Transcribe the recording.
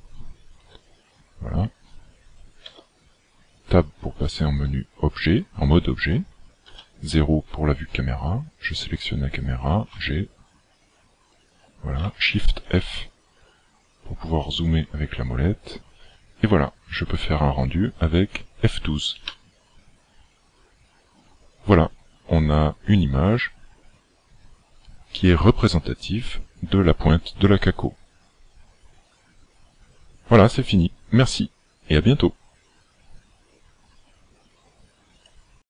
Voilà. Tab pour passer en menu objet, en mode objet. 0 pour la vue caméra. Je sélectionne la caméra. G. Voilà. Shift F pour pouvoir zoomer avec la molette. Et voilà, je peux faire un rendu avec F12. Voilà, on a une image qui est représentative de la pointe de la Kako. Voilà, c'est fini. Merci et à bientôt.